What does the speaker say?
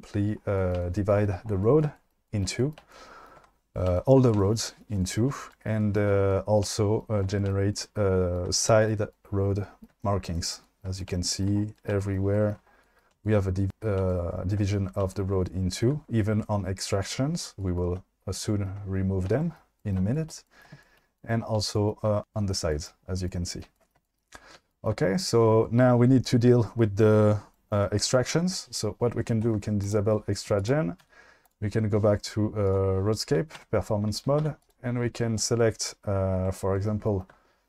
divide the road in two, all the roads in two, and also generate side road markings. As you can see, everywhere we have a division of the road in two, even on extractions. We will soon remove them in a minute, and also on the sides, as you can see. Okay, so now we need to deal with the extractions. So what we can do, we can disable ExtraGen. We can go back to Roadscape, performance mode, and we can select, for example,